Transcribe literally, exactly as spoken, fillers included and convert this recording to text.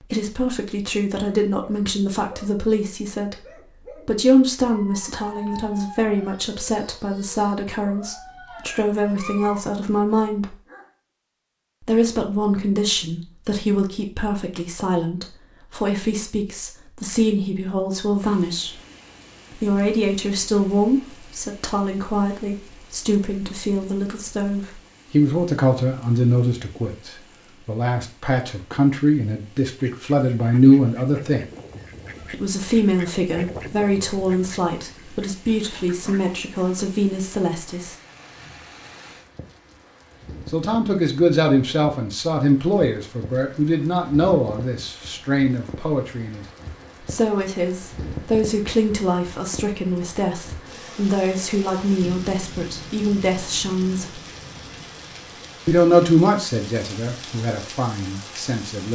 "It is perfectly true that I did not mention the fact of the police," he said. "But you understand, Mister Tarling, that I was very much upset by the sad occurrence, which drove everything else out of my mind. There is but one condition, that he will keep perfectly silent, for if he speaks, the scene he beholds will vanish." "Your radiator is still warm?" said Tarling quietly, stooping to feel the little stove. He was horticulture and they noticed a quit, the last patch of country in a district flooded by new and other things. It was a female figure, very tall and slight, but as beautifully symmetrical as a Venus Celestis. So Tom took his goods out himself and sought employers for Bert, who did not know of this strain of poetry in him. So it is. Those who cling to life are stricken with death, and those who, like me, are desperate, even death shuns. "We don't know too much," said Jessica, who had a fine sense of